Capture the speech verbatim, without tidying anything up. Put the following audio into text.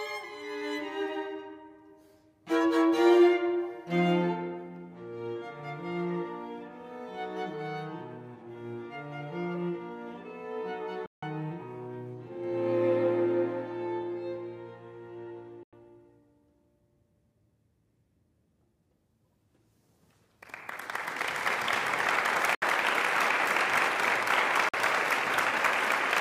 (no speech)